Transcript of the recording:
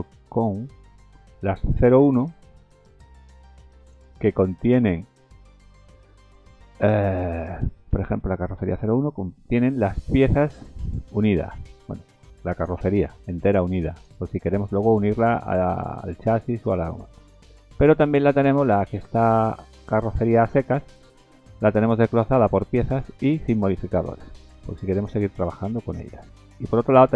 con las 0,1 que contienen, por ejemplo, la carrocería 0,1 contienen las piezas unidas. Bueno, la carrocería entera unida, o si queremos luego unirla al chasis o a la... Pero también la tenemos, la que está carrocería a secas, la tenemos desglosada por piezas y sin modificadores, por si queremos seguir trabajando con ellas. Y por otro lado